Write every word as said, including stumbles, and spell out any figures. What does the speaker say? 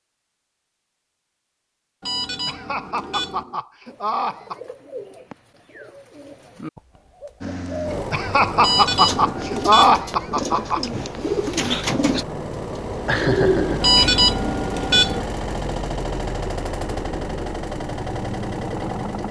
(no speech)